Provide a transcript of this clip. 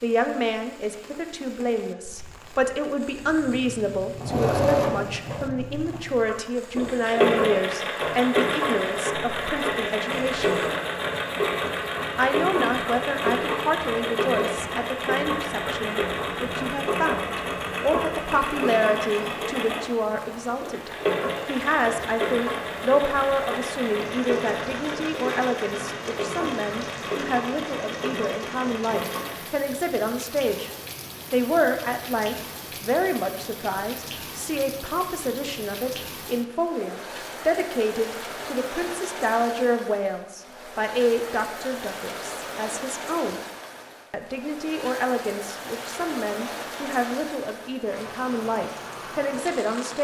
The young man is hitherto blameless, but it would be unreasonable to expect much from the immaturity of juvenile years and the ignorance of princely education. I know not whether I can heartily rejoice at the kind reception which you have found, or at the popularity to which you are exalted. He has, I think, no power of assuming either that dignity or elegance which some men, who have little of either in common life, can exhibit on the stage. They were, at length, very much surprised to see a pompous edition of it in folio, dedicated to the Princess Dowager of Wales, by a Dr. Douglas, as his own. That dignity or elegance which some men, who have little of either in common life, can exhibit on the stage.